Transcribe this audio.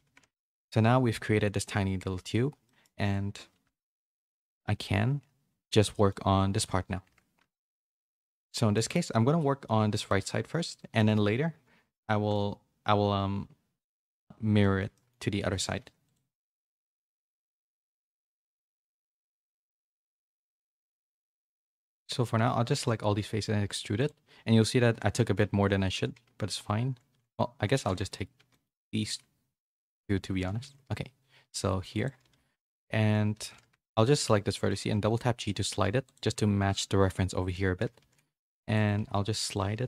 So now we've created this tiny little tube, and I can just work on this part now. So in this case, I'm going to work on this right side first, and then later I will mirror it to the other side. So for now, I'll just select all these faces and extrude it. And you'll see that I took a bit more than I should, but it's fine. Well, I guess I'll just take these two, to be honest. Okay, so here. And I'll just select this vertex and double tap G to slide it, just to match the reference over here a bit. And I'll just slide it